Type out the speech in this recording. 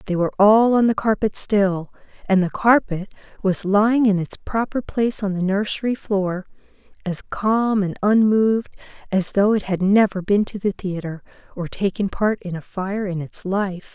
They were all on the carpet still, and the carpet was lying in its proper place on the nursery floor, as calm and unmoved as though it had never been to the theater or taken part in a fire in its life.